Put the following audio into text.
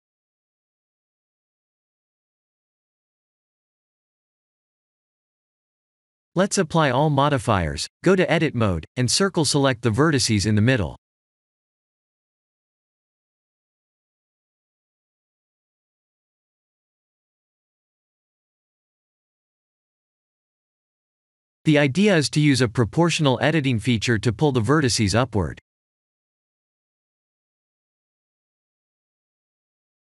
Let's apply all modifiers, go to Edit Mode, and circle select the vertices in the middle. The idea is to use a proportional editing feature to pull the vertices upward.